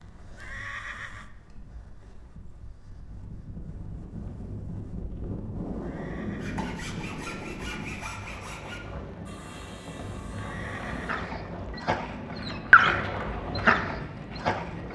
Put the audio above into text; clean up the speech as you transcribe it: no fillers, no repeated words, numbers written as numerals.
(no speech)